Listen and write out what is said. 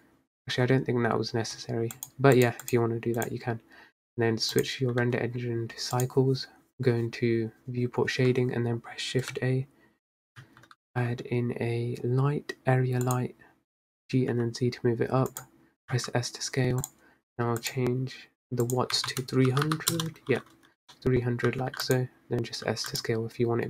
Actually, I don't think that was necessary, but yeah, if you want to do that, you can. And then switch your render engine to cycles, go into viewport shading, and then press Shift A. Add in a light, area light, G and then C to move it up. Press S to scale. Now I'll change the watts to 300. Yeah, 300 like so. Then just S to scale if you want it